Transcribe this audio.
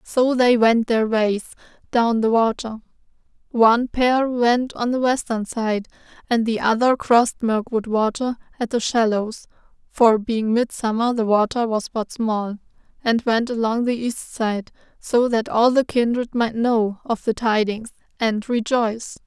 So they went their ways down the water. One pair went on the western side, and the other crossed Mirkwood Water at the shallows, for being midsummer the water was but small, and went along the east side, so that all the kindred might know of the tidings, and rejoice.